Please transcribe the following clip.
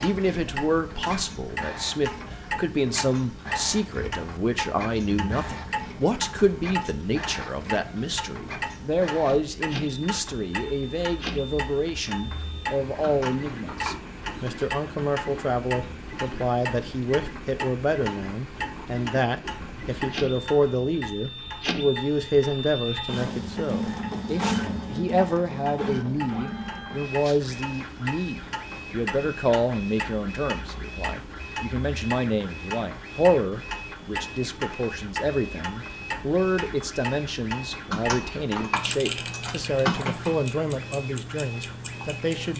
even if it were possible that Smith could be in some secret of which I knew nothing. What could be the nature of that mystery? There was in his mystery a vague reverberation of all enigmas. Mr. Uncommercial Traveler replied that he wished it were better known, and that, if he could afford the leisure, he would use his endeavors to make it so. If he ever had a need, it was the need. You had better call and make your own terms, he replied. You can mention my name if you like. Horror, which disproportions everything, blurred its dimensions while retaining its shape. Necessary to the full enjoyment of these dreams, that they should